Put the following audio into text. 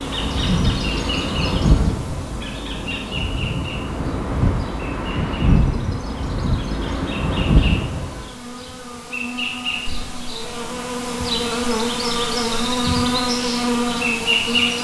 (no speech)